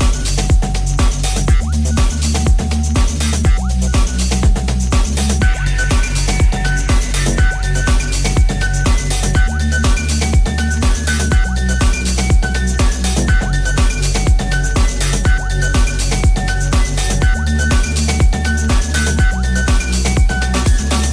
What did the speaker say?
(no speech)